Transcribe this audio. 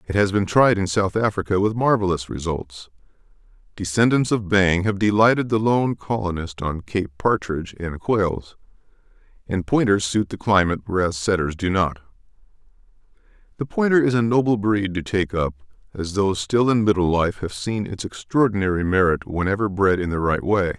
It has been tried in South Africa with marvelous results. Descendants of Bang have delighted the lone colonist on Cape partridge and quails, and pointers suit the climate whereas setters do not. The pointer is a noble breed to take up, as those still in middle life have seen its extraordinary merit whenever bred in the right way.